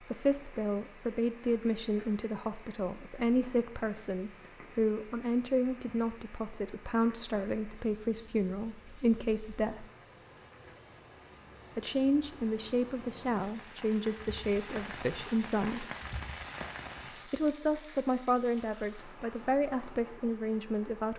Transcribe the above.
The fifth bill forbade the admission into the hospital of any sick person who, on entering, did not deposit £1 sterling to pay for his funeral in case of death. A change in the shape of the shell changes the shape of the fish inside. It was thus that my father endeavoured, by the very aspect and arrangement of outward